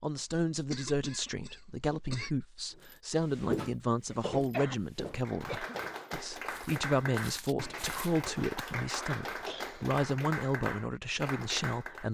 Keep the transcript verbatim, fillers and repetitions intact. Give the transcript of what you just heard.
On the stones of the deserted street, the galloping hoofs sounded like the advance of a whole regiment of cavalry. Each of our men was forced to crawl to it from his stomach, rise on one elbow in order to shove in the shell, and